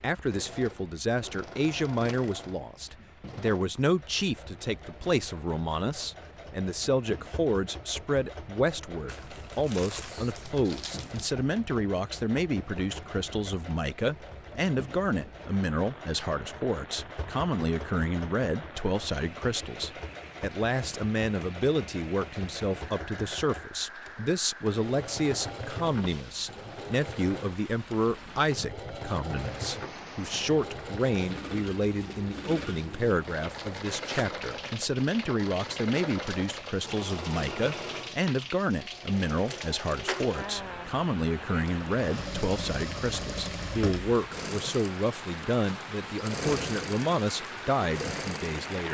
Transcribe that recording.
After this fearful disaster, Asia Minor was lost. There was no chief to take the place of Romanus, and the Seljuk hordes spread westward, almost unopposed. In sedimentary rocks, there may be produced crystals of mica and of garnet, a mineral as hard as quartz, commonly occurring in red, 12-sided crystals. At last, a man of ability worked himself up to the surface. This was Alexius Comnenus, nephew of the Emperor Isaac Comnenus, whose short reign we related in the opening paragraph of this chapter. In sedimentary rocks, there may be produced crystals of mica and of garnet, a mineral as hard as quartz, commonly occurring in red, 12-sided crystals. Cruel work was so roughly done that the unfortunate Romanus died a few days later.